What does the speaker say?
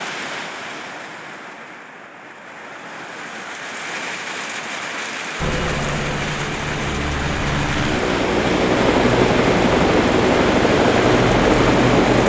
(no speech)